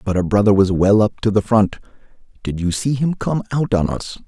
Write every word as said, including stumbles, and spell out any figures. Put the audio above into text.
but our brother was well up to the front. Did you see him come out on us?"